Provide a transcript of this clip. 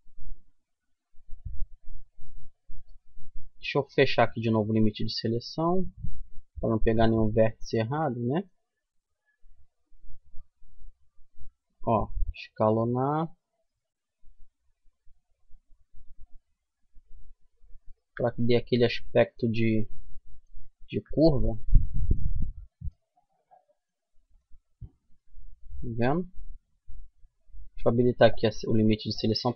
Deixa eu fechar aqui de novo o limite de seleção, para não pegar nenhum vértice errado, né? Ó, escalonar. Para que dê aquele aspecto de curva. Tá vendo? Deixa eu habilitar aqui o limite de seleção